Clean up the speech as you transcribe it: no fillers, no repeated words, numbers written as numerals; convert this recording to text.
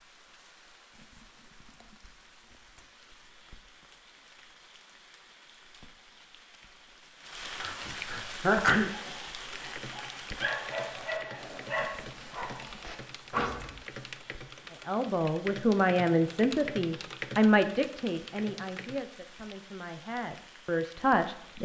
Elbow, with whom I am in sympathy, I might dictate any ideas that come into my head. First touch